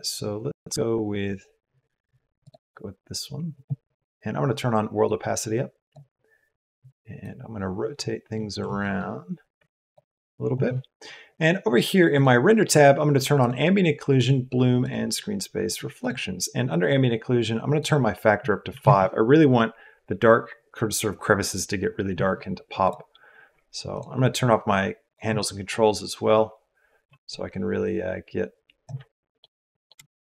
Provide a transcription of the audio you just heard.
So let's go with this one. And I'm going to turn on world opacity up. And I'm going to rotate things around a little bit. And over here in my render tab, I'm going to turn on ambient occlusion, bloom, and screen space reflections. And under ambient occlusion, I'm going to turn my factor up to 5. I really want the dark sort of crevices to get really dark and to pop. So I'm going to turn off my handles and controls as well, so I can really get